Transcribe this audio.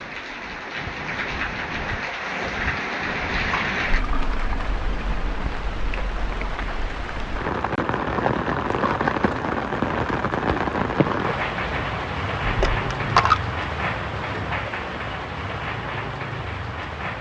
(no speech)